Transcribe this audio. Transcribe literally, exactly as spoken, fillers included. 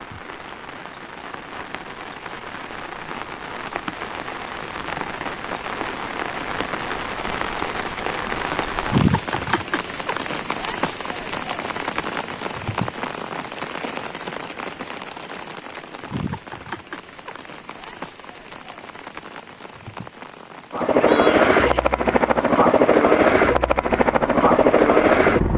(no speech)